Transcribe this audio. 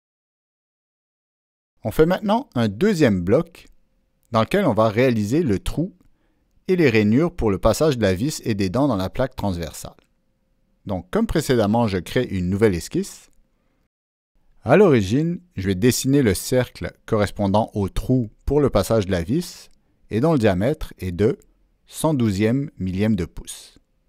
On fait maintenant un deuxième bloc dans lequel on va réaliser le trou et les rainures pour le passage de la vis et des dents dans la plaque transversale. Donc, comme précédemment, je crée une nouvelle esquisse. À l'origine, je vais dessiner le cercle correspondant au trou pour le passage de la vis et dont le diamètre est de 112e millième de pouce.